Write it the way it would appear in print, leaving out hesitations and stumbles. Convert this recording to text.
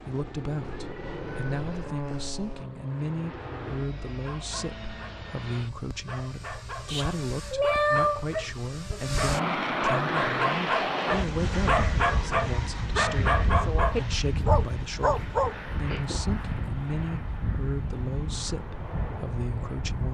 He looked about, and now the thing was sinking, and Minnie heard the low sip of the encroaching water. The ladder looked, not quite sure, and then came behind. "Oh, wake up," said Hansel, disturbed and shaken by the shoulder. The thing was sinking, and Minnie heard the low sip of the encroaching water.